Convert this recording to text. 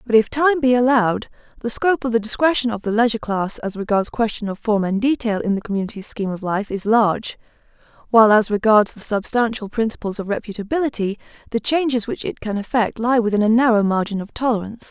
But if time be allowed, the scope of the discretion of the leisure class as regards question of form and detail in the community's scheme of life is large, while as regards the substantial principles of reputability, the changes which it can effect lie within a narrow margin of tolerance.